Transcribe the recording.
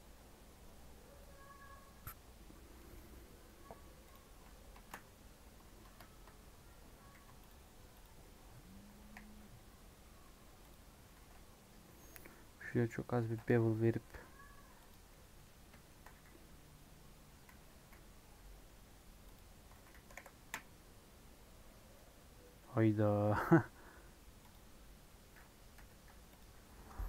Şuraya çok az bir bevel verip hayda